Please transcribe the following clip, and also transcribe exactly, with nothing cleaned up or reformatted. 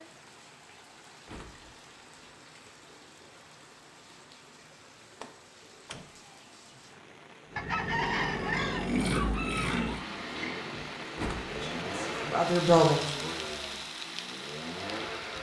Rather dull.